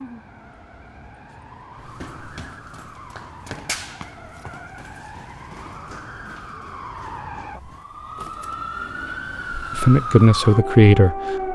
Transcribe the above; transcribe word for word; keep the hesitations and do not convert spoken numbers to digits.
Infinite goodness of the Creator